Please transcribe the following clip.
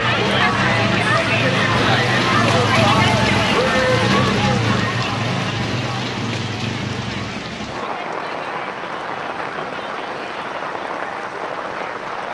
(no speech)